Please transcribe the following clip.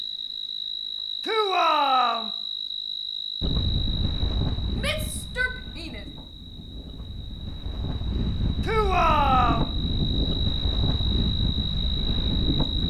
To, Mr. Penis. To,